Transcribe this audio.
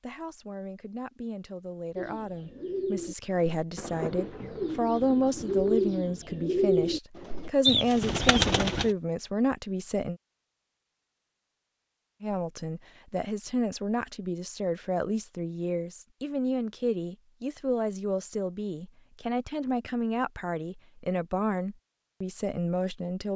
The housewarming could not be until the later autumn, Mrs. Carey had decided, for although most of the living rooms could be finished, Cousin Anne's expensive improvements were not to be set in Hamilton, that his tenants were not to be disturbed for at least 3 years. Even you and Kitty, youthful as you will still be, can attend my coming-out party in a barn, be set in motion until